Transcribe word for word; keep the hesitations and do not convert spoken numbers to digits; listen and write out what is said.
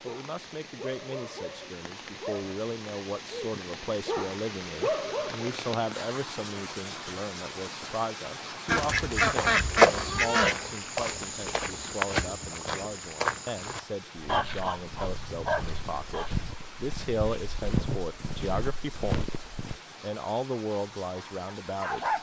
But we must make the great mini-sex journeys before we really know what sort of a place we are living in, and we shall have ever so many things to learn that will surprise us. Too awkward as this, when a small one seemed quite content to be swallowed up in this large one. Then, said he, drawing a telescope from his pocket, this hill is henceforth Geography Point, and all the world lies round about it.